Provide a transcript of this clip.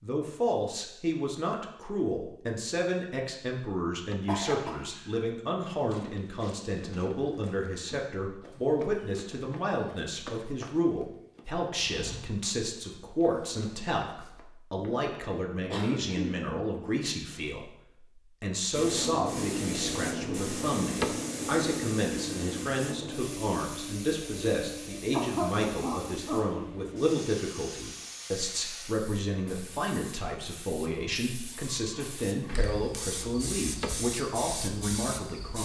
Though false, he was not cruel, and 7 ex-emperors and usurpers, living unharmed in Constantinople under his scepter, bore witness to the mildness of his rule. Talc schist consists of quartz and talc, a light-colored magnesian mineral of greasy feel, and so soft it can be scratched with a thumbnail. Isaac Comnenus and his friends took arms and dispossessed the aged Michael of his throne with little difficulty. Lists representing the finer types of foliation consist of thin, parallel crystalline leaves, which are often remarkably chrome.